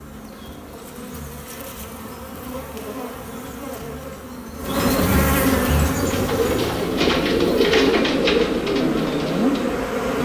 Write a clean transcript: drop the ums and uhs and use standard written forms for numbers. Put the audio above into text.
(no speech)